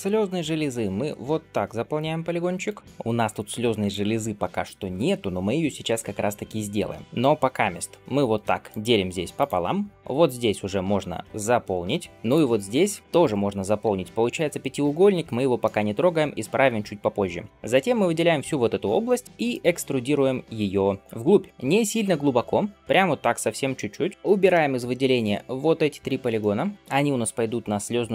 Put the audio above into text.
Слезной железы мы вот так заполняем полигончик. У нас тут слезной железы пока что нету, но мы ее сейчас как раз таки сделаем. Но покамест мы вот так делим здесь пополам. Вот здесь уже можно заполнить. Ну и вот здесь тоже можно заполнить. Получается пятиугольник, мы его пока не трогаем, исправим чуть попозже. Затем мы выделяем всю вот эту область и экструдируем ее вглубь. Не сильно глубоко, прямо вот так совсем чуть-чуть. Убираем из выделения вот эти 3 полигона. Они у нас пойдут на слезную